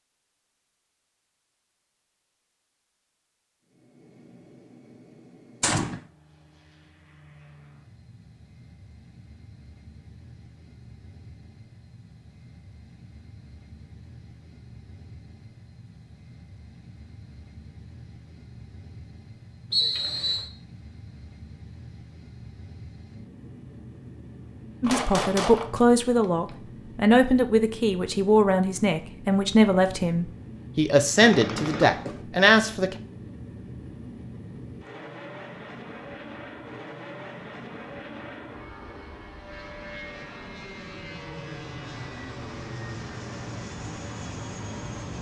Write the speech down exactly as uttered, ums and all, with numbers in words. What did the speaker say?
In his pocket a book closed with a lock, and opened it with a key which he wore round his neck, and which never left him. He ascended to the deck, and asked for the...